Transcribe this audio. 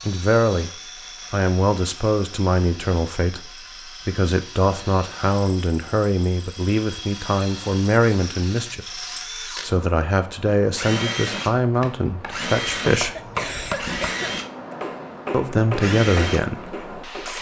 And verily, I am well disposed to mine eternal fate, because it doth not hound and hurry me, but leaveth me time for merriment and mischief, so that I have today ascended this high mountain to fetch fish, drove them together again,